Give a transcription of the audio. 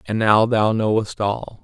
and now thou knowest all.